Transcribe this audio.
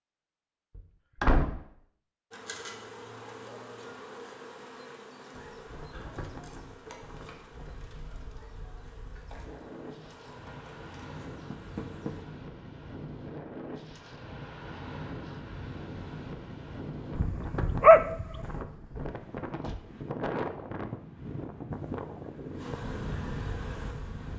(no speech)